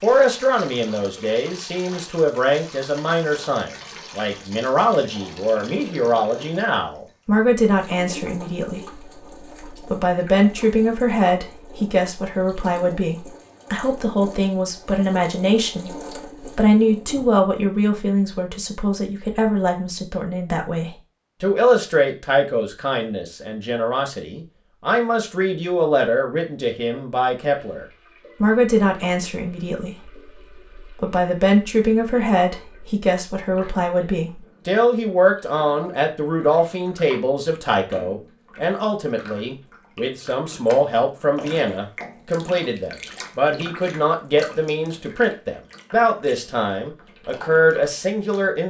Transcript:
For astronomy in those days seems to have ranked as a minor science, like mineralogy or meteorology now. Margot did not answer immediately, but by the bent drooping of her head, he guessed what her reply would be. I hoped the whole thing was but an imagination, but I knew too well what your real feelings were to suppose that you could ever like Mr. Thornton in that way. To illustrate Tycho's kindness and generosity, I must read you a letter written to him by Kepler. Margot did not answer immediately, but by the bent drooping of her head, he guessed what her reply would be. Still he worked on at the Rudolphine tables of Tycho, and ultimately, with some small help from Vienna, completed them. But he could not get the means to print them. About this time occurred a singular